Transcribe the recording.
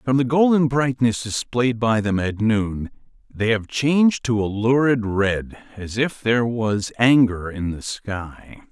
From the golden brightness displayed by them at noon, they have changed to a lurid red, as if there was anger in the sky.